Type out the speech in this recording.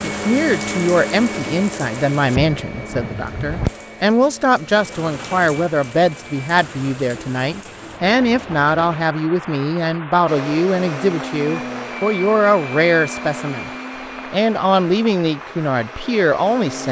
"Nearer to your empty inside than my mansion," said the doctor, "and we'll stop just to inquire whether a bed's to be had for you there tonight, and if not, I'll have you with me, and bottle you, and exhibit you, for you're a rare specimen." And on leaving the Cunard pier, Olney said,